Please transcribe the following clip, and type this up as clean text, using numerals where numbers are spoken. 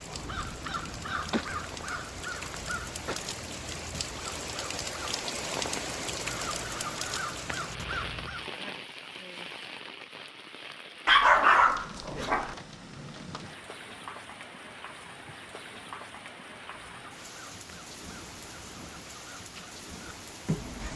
(no speech)